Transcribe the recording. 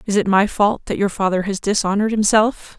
Is it my fault that your father has dishonored himself?